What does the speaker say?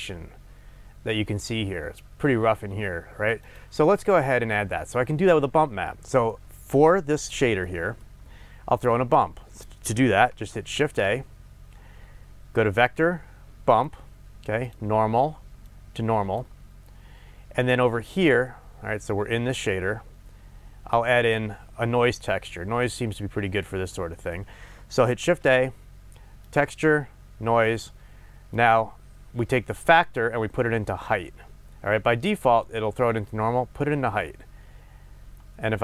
that you can see here. It's pretty rough in here, right? So let's go ahead and add that. So I can do that with a bump map. So for this shader here, I'll throw in a bump. To do that, just hit Shift A, go to Vector, Bump, okay, Normal to Normal. And then over here, all right, so we're in this shader, I'll add in a noise texture. Noise seems to be pretty good for this sort of thing. So I'll hit Shift A, Texture, Noise. Now we take the factor and we put it into height. All right, by default, it'll throw it into normal, put it into height. And if